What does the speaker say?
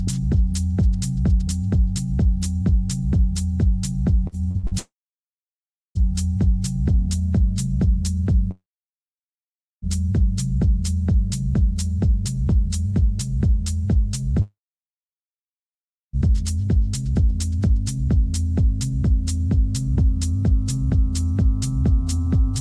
(no speech)